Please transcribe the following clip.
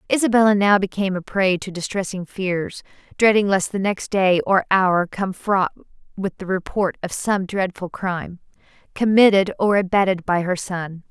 Isabella now became a prey to distressing fears, dreading lest the next day or hour come fraught with the report of some dreadful crime, committed or abetted by her son.